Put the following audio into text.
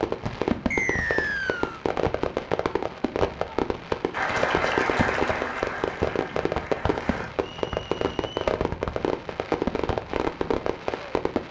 (no speech)